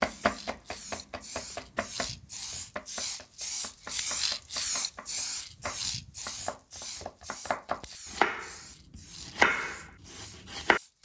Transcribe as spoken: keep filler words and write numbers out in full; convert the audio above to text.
(no speech)